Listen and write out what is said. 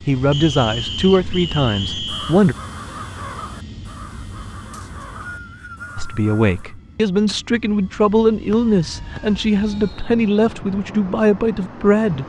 He rubbed his eyes 2 or 3 times, wondering must be awake. He has been stricken with trouble and illness, and she hasn't a penny left with which to buy a bite of bread.